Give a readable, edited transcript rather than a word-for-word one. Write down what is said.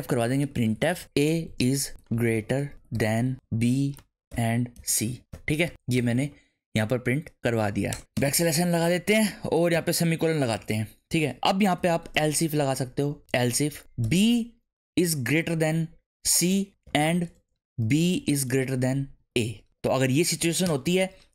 करवा देंगे printf a is greater than b and c। ठीक है, ये मैंने यहाँ पर प्रिंट करवा दिया। बैकस्लैश लगा देते हैं और यहाँ पे सेमीकोलन लगाते हैं। ठीक है, अब यहाँ पे आप else if लगा सकते हो। else if b is greater than c and b is greater than a। तो अगर ये सिचुएशन होती है